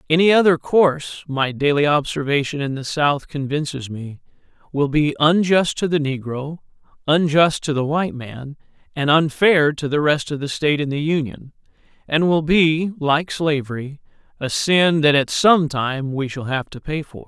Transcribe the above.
Any other course, my daily observation in the South convinces me, will be unjust to the Negro, unjust to the white man, and unfair to the rest of the state in the Union, and will be, like slavery, a sin that at some time we shall have to pay for.